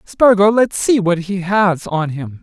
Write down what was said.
Spargo, let's see what he has on him.